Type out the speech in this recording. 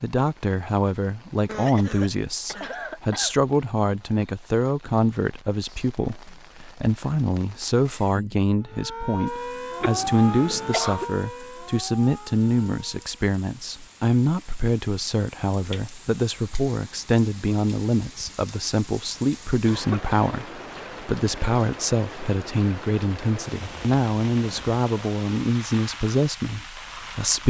The doctor, however, like all enthusiasts, had struggled hard to make a thorough convert of his pupil, and finally so far gained his point as to induce the sufferer to submit to numerous experiments. I am not prepared to assert, however, that this rapport extended beyond the limits of the simple sleep-producing power, but this power itself had attained great intensity. Now an indescribable uneasiness possessed me, a spirit